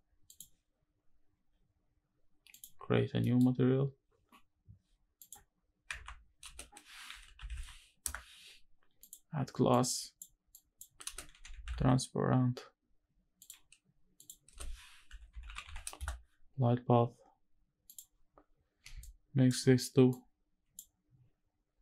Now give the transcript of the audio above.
Create a new material. Add class transparent light path. Mix these two.